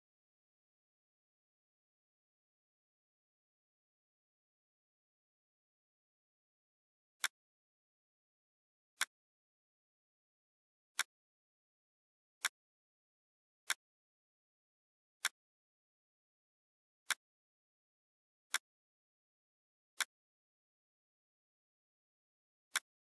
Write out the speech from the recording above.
(no speech)